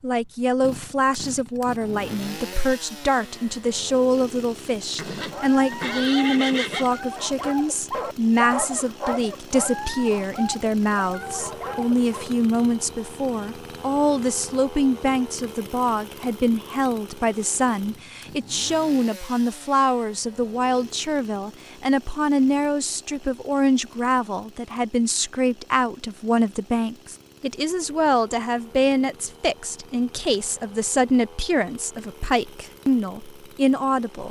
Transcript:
Like yellow flashes of water lightning, the perch dart into the shoal of little fish, and like grain among a flock of chickens, masses of bleak disappear into their mouths. Only a few moments before, all the sloping banks of the bog had been held by the sun. It shone upon the flowers of the wild chervil and upon a narrow strip of orange gravel that had been scraped out of one of the banks. It is as well to have bayonets fixed in case of the sudden appearance of a pike. Inaudible.